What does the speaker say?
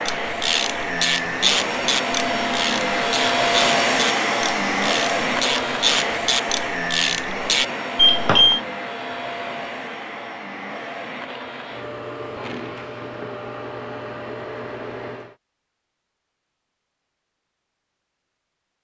(no speech)